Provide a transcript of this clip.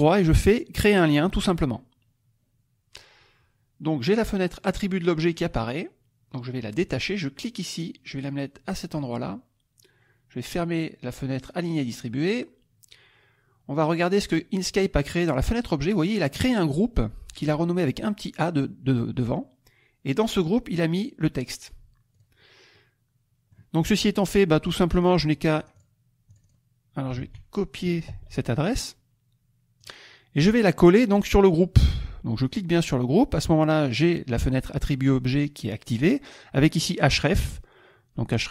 Et je fais créer un lien tout simplement. Donc j'ai la fenêtre attribut de l'objet qui apparaît, donc je vais la détacher, je clique ici, je vais la mettre à cet endroit-là, je vais fermer la fenêtre aligner et distribuer. On va regarder ce que Inkscape a créé dans la fenêtre objet. Vous voyez, il a créé un groupe qu'il a renommé avec un petit A devant, et dans ce groupe il a mis le texte. Donc ceci étant fait, tout simplement je n'ai qu'à... Alors je vais copier cette adresse, et je vais la coller donc sur le groupe. Donc je clique bien sur le groupe, à ce moment-là j'ai la fenêtre attribut objet qui est activée, avec ici href, donc href